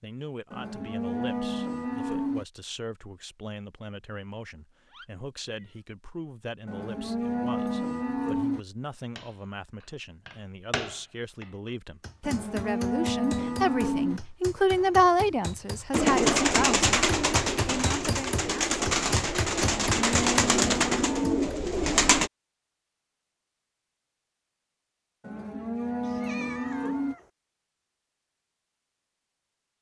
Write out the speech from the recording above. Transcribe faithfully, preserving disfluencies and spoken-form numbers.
They knew it ought to be an ellipse if it was to serve to explain the planetary motion, and Hooke said he could prove that an ellipse it was, but he was nothing of a mathematician, and the others scarcely believed him. Since the revolution, everything, including the ballet dancers, has had its problems.